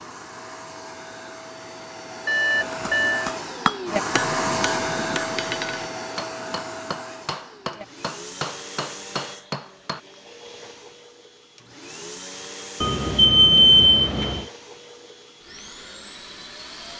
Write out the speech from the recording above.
(no speech)